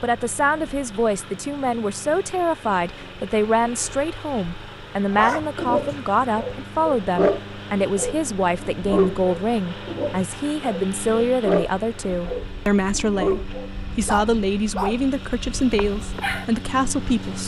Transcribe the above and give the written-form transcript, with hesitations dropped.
But at the sound of his voice, the two men were so terrified that they ran straight home, and the man in the coffin got up and followed them, and it was his wife that gained the gold ring, as he had been sillier than the other two. Their master lay. He saw the ladies waving their kerchiefs and veils, and the castle people